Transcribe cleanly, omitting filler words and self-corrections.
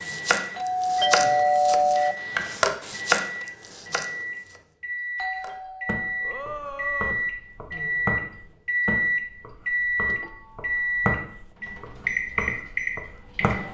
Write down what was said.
(no speech)